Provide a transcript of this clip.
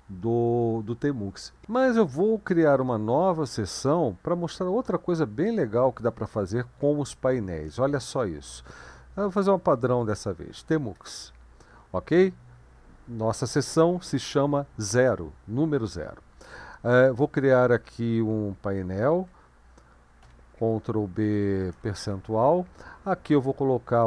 do Tmux. Mas eu vou criar uma nova seção para mostrar outra coisa bem legal que dá para fazer com os painéis. Olha só isso. Eu vou fazer um padrão dessa vez, Tmux. Ok? Nossa seção se chama 0, número 0. Vou criar aqui um painel, Ctrl+B percentual. Aqui eu vou colocar